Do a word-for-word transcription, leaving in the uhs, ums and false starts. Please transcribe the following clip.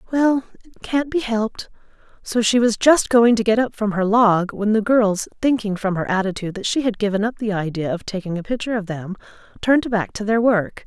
Well, it can't be helped. So she was just going to get up from her log when the girls, thinking from her attitude that she had given up the idea of taking a picture of them, turned back to their work.